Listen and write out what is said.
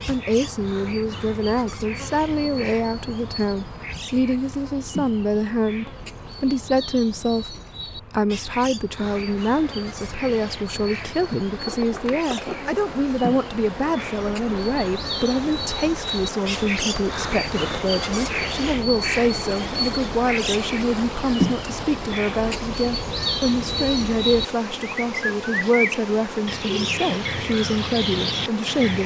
and Aesir knew he was driven out, went sadly away out of the town, leading his little son by the hand. And he said to himself, "I must hide the child in the mountains, or Pelias will surely kill him because he is the heir. I don't mean that I want to be a bad fellow in any way, but I've no taste for the sort of thing people expect of a clergyman. She never will say so, and a good while ago she made me promise not to speak to her about it again." When the strange idea flashed across her that his words had reference to himself, she was incredulous and ashamed of